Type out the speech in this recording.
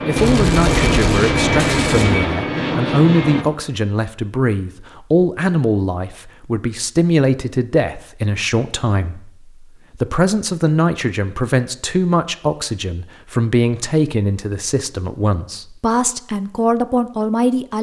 If all the nitrogen were extracted from the air and only the oxygen left to breathe, all animal life would be stimulated to death in a short time. The presence of the nitrogen prevents too much oxygen from being taken into the system at once. Past and called upon Almighty Allah